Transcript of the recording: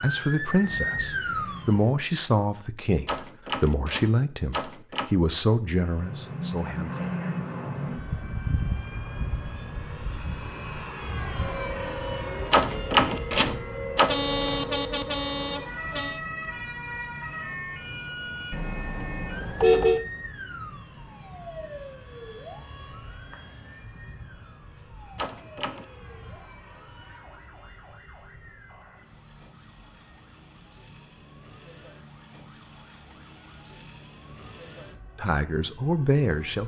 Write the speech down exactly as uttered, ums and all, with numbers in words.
As for the Princess, the more she saw of the King, the more she liked him. He was so generous, so handsome. Tigers or bears shall